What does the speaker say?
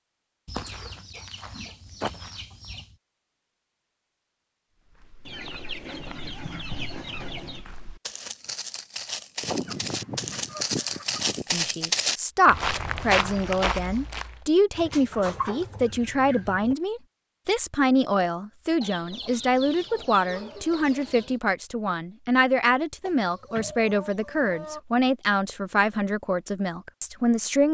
And she, "Stop!" cried Zingle again. "Do you take me for a thief that you try to bind me?" This piney oil, thujone, is diluted with water 250 parts to 1 and either added to the milk or sprayed over the curds, 1/8 ounce for 500 quarts of milk. When the string